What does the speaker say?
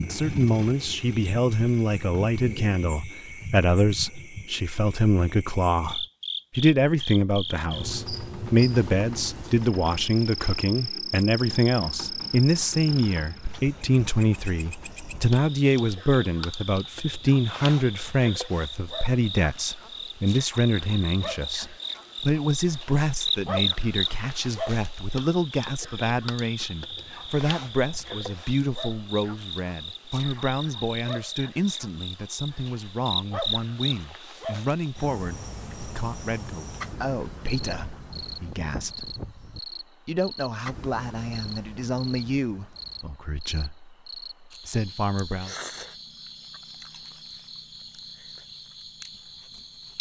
At certain moments she beheld him like a lighted candle. At others, she felt him like a claw. He did everything about the house. Made the beds, did the washing, the cooking, and everything else. In this same year, 1823, Thénardier was burdened with about 1,500 francs worth of petty debts, and this rendered him anxious. But it was his breast that made Peter catch his breath with a little gasp of admiration, for that breast was a beautiful rose red. Farmer Brown's boy understood instantly that something was wrong with one wing, and running forward, caught Redcoat. "Oh, Peter," he gasped. "You don't know how glad I am that it is only you." "Oh, creature," said Farmer Brown.